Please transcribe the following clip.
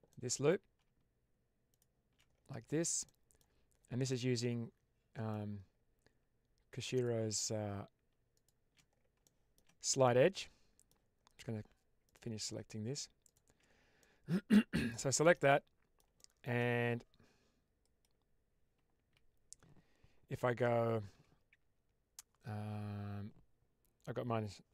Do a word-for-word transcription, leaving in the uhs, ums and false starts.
this loop like this, and this is using um, Koshiro's uh, slide edge. I'm just going to finish selecting this. So I select that, and if I go, um, I've got mine